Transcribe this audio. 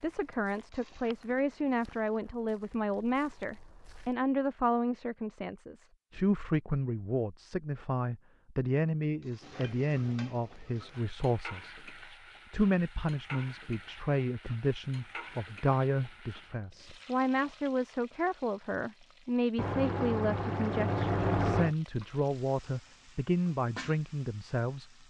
This occurrence took place very soon after I went to live with my old master, and under the following circumstances. Too frequent rewards signify that the enemy is at the end of his resources. Too many punishments betray a condition of dire distress. Why master was so careful of her may be safely left to conjecture. Sent to draw water begin by drinking themselves